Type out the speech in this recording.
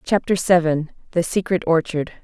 Chapter 7: The Secret Orchard.